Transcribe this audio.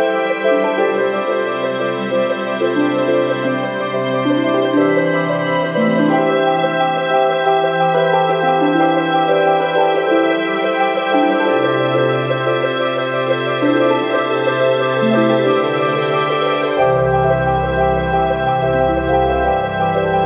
(no speech)